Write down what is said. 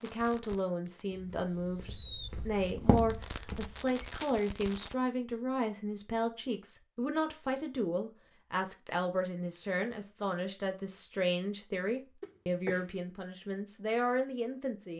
The Count alone seemed unmoved. Nay, more, a slight colour seemed striving to rise in his pale cheeks. "You would not fight a duel?" asked Albert in his turn, astonished at this strange theory of European punishments. "They are in the infancy.